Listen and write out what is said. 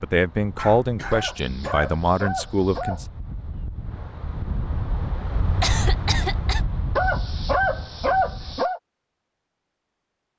but they have been called in question by the modern school of